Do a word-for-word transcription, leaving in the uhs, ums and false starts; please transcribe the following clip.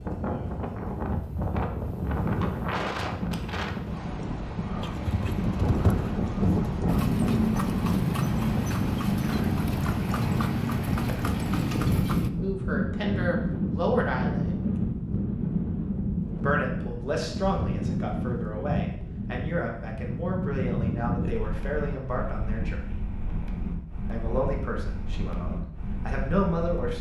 Move her tender lowered eyelid. Burnett pulled less strongly as it got further away, and Europe beckoned more brilliantly now that they were fairly embarked on their journey. I am a lonely person, she went on. I have no mother or